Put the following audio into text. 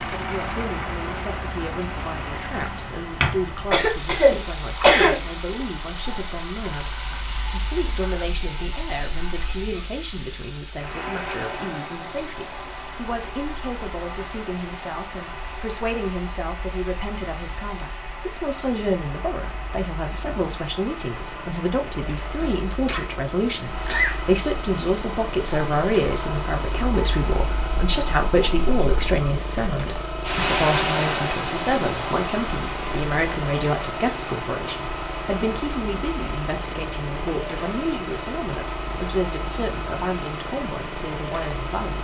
we are feeling from the necessity of improvising traps, and through the clouds with which this I believe I should have gone mad. Complete domination of the air rendered communication between the centres a matter of ease and safety. He was incapable of deceiving himself and persuading himself that he repented of his conduct. Since my sojourn in the borough, they have had several special meetings, and have adopted these 3 important resolutions. They slipped into little pockets over our ears in the fabric helmets we wore, and shut out virtually all extraneous sound. At the start of 1927, my company, the American Radioactive Gas Corporation, had been keeping me busy investigating reports of unusual phenomena observed at certain abandoned coal mines near the Wyoming Valley.